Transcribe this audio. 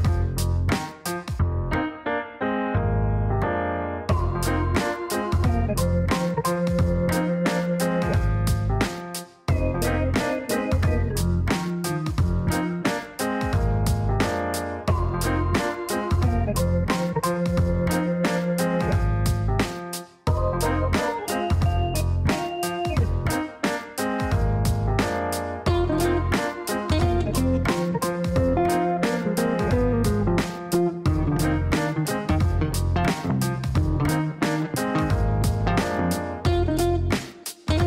(no speech)